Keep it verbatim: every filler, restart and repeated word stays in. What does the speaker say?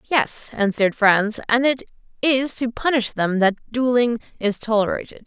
Yes, answered Franz, and it is to punish them that dueling is tolerated.